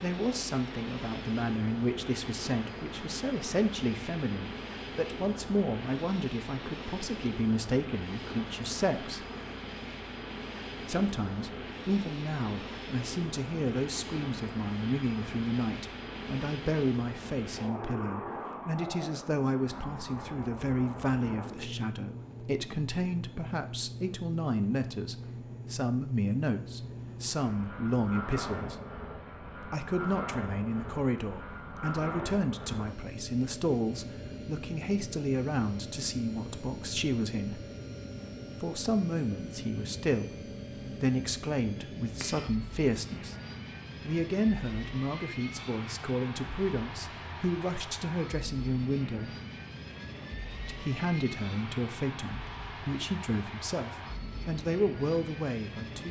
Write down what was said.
There was something about the manner in which this was said which was so essentially feminine, that once more I wondered if I could possibly be mistaken in the creature's sex. Sometimes, even now, I seem to hear those screams of mine ringing through the night, and I bury my face in the pillow, and it is as though I was passing through the very valley of the shadow. It contained perhaps 8 or 9 letters, some mere notes, some long epistles. I could not remain in the corridor, and I returned to my place in the stalls, looking hastily around to see what box she was in. For some moments he was still, then exclaimed with sudden fierceness. We again heard Marguerite's voice calling to Prudence, who rushed to her dressing-room window. He handed her into a phaeton, which he drove himself, and they were whirled away by 2